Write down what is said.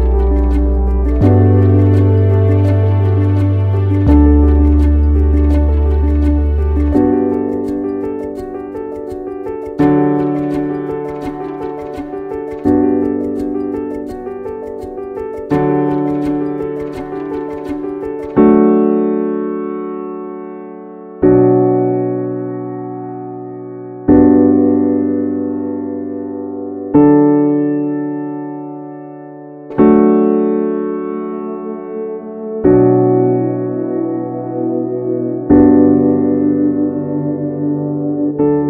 (no speech)